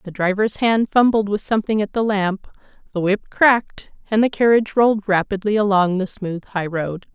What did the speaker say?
The driver's hand fumbled with something at the lamp, the whip cracked, and the carriage rolled rapidly along the smooth high road.